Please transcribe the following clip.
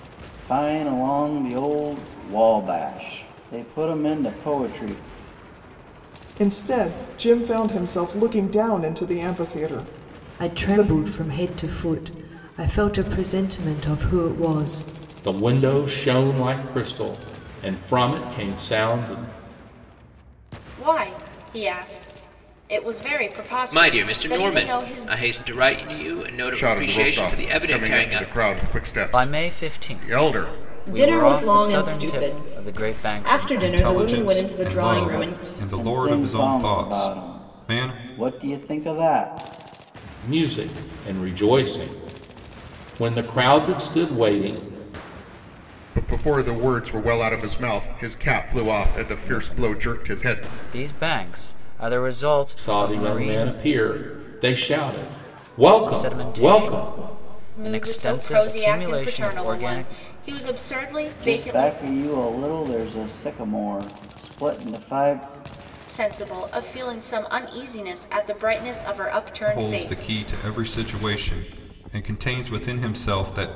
tying along the old Wabash. They put them into poetry. Instead, Jim found himself looking down into the amphitheater. I trembled from head to foot. I felt a presentiment of who it was. The window shone like crystal, and from it came sounds of... Why? He asked. It was very preposterous. My dear Mr. Norman, I hasten to write you a note of appreciation for the evident carrying out. Quick steps. By May 15th, the elder. Dinner was long and stupid. After dinner, the women went into the drawing room and the lord of his own thoughts. Man, what do you think of that? Music and rejoicing. When the crowd that stood waiting. But before the words were well out of his mouth, his cap flew off and the fierce blow jerked his head. These banks are the result. Saw the young man appear. They shouted, "Welcome! Welcome!" An extensive accumulation of organic. He was absurdly, vacantly. Just back of you a little, there's a sycamore, split into 5. Sensible of feeling some uneasiness at the brightness of her upturned face. Holds the key to every situation, and contains within himself that